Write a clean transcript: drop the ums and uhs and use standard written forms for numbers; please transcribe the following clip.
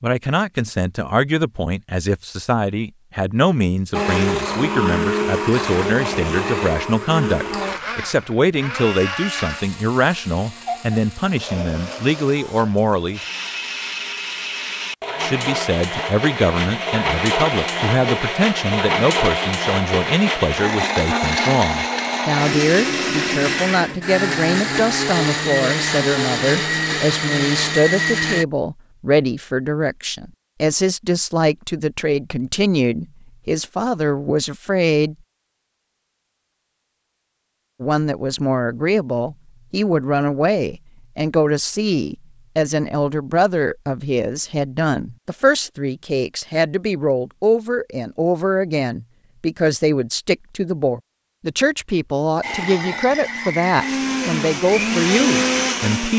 But I cannot consent to argue the point as if society had no means of bringing its weaker members up to its ordinary standards of rational conduct, except waiting till they do something irrational and then punishing them legally or morally. Should be said to every government and every public, who have the pretension that no person shall enjoy any pleasure which they think wrong. "Now, dear, be careful not to get a grain of dust on the floor," said her mother, as Marie stood at the table, ready for direction. As his dislike to the trade continued, his father was afraid one that was more agreeable, he would run away and go to sea, as an elder brother of his had done. The first 3 cakes had to be rolled over and over again, because they would stick to the board. "The church people ought to give you credit for that when they go for you." And